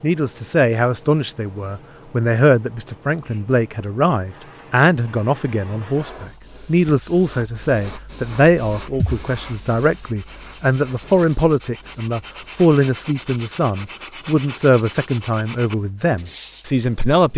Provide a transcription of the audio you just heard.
Needless to say how astonished they were when they heard that Mr. Franklin Blake had arrived, and had gone off again on horseback. Needless also to say that they asked awkward questions directly, and that the foreign politics and the falling asleep in the sun wouldn't serve a second time over with them. Susan Penelope